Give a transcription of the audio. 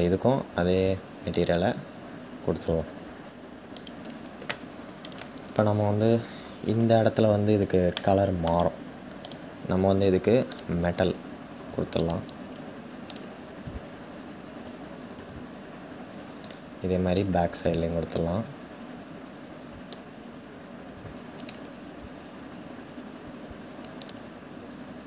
இதுக்கும் அதே மெட்டீரியலை கொடுத்துருவோம். இப்போ நம்ம வந்து இந்த இடத்துல வந்து இதுக்கு கலர் மாறும். நம்ம வந்து இதுக்கு மெட்டல் கொடுத்துடலாம். இதே மாதிரி பேக் சைட்லேயும் கொடுத்துடலாம்.